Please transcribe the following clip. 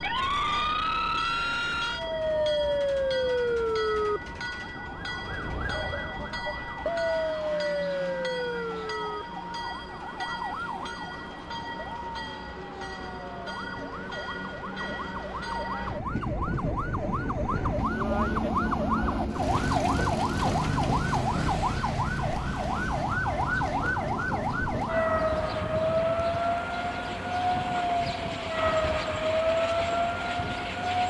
(no speech)